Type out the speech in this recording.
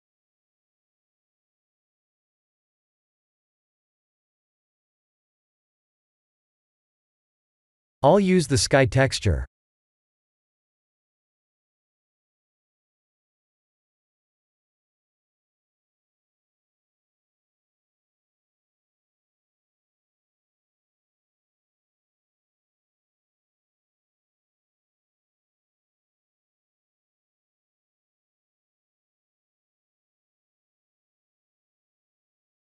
I'll use the sky texture.